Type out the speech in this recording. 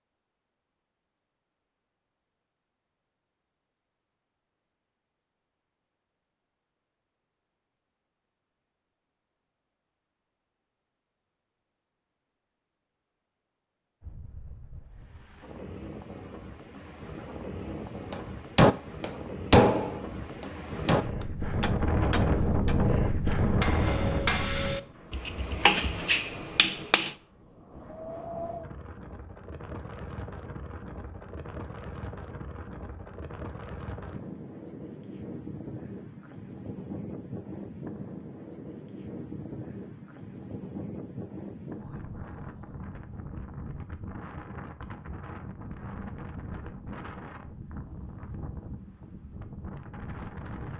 (no speech)